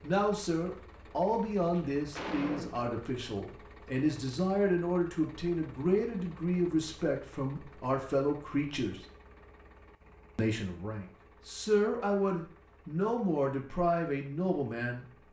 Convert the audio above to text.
Now, sir, all beyond this is artificial and is desired in order to obtain a greater degree of respect from our fellow creatures. Nation of rank. Sir, I would no more deprive a nobleman